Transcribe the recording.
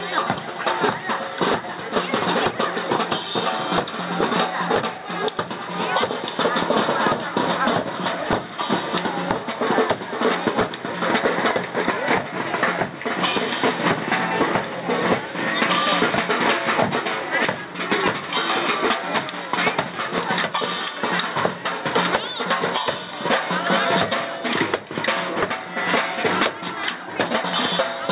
(no speech)